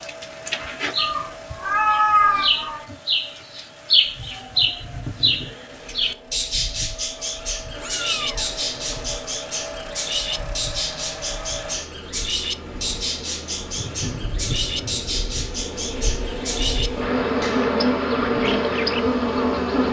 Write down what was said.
(no speech)